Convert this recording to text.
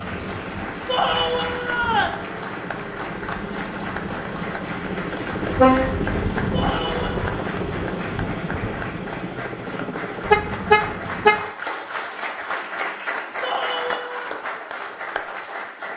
Power!